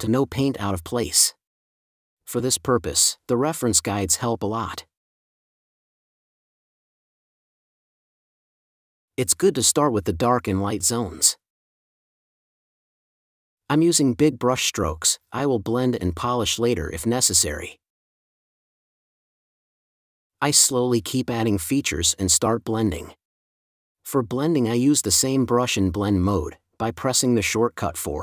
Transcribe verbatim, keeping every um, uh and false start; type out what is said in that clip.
to no paint out of place. For this purpose, the reference guides help a lot. It's good to start with the dark and light zones. I'm using big brush strokes. I will blend and polish later if necessary. I slowly keep adding features and start blending. For blending, I use the same brush in blend mode by pressing the shortcut for